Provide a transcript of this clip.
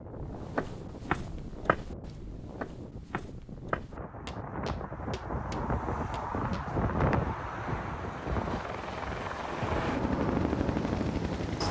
(no speech)